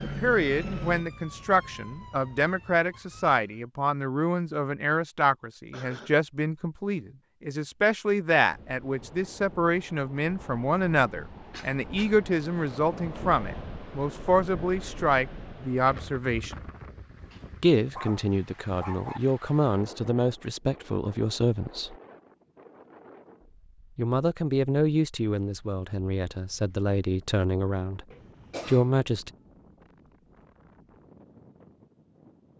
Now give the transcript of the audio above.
period when the construction of democratic society upon the ruins of an aristocracy has just been completed is especially that at which this separation of men from one another, and the egotism resulting from it, most forcibly strike the observation. Give, continued the cardinal, your commands to the most respectful of your servants. Your mother can be of no use to you in this world, Henrietta, said the lady, turning around. Your Majesty.